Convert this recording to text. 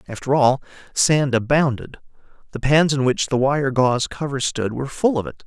After all, sand abounded. The pans in which the wire gauze cover stood were full of it.